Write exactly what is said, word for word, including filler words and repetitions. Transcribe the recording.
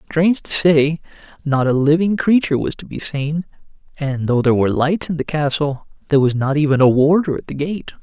Strange to say, not a living creature was to be seen, and though there were lights in the castle, there was not even a warder at the gate.